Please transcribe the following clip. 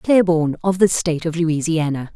Claiborne of the state of Louisiana.